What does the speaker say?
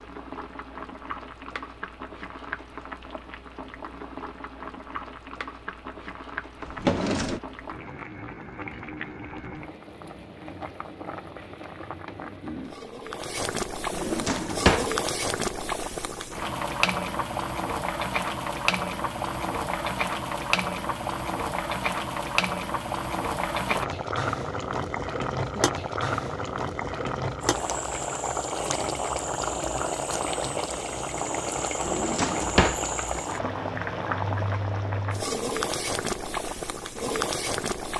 (no speech)